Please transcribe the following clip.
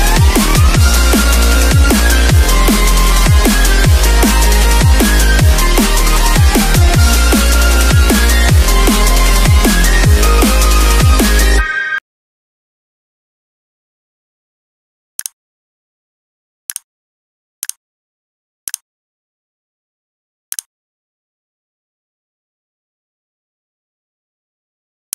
(no speech)